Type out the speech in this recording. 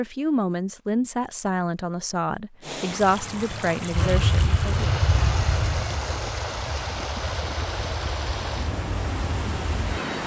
For a few moments Lynn sat silent on the sod, exhausted with fright and exertion.